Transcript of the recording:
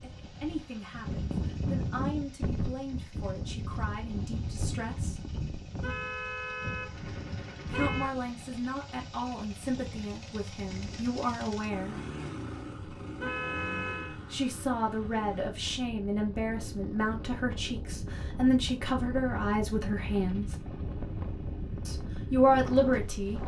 If anything happens, then I am to be blamed for it, she cried in deep distress. Count Marlanx is not at all in sympathy with him, you are aware. She saw the red of shame and embarrassment mount to her cheeks, and then she covered her eyes with her hands. You are at liberty,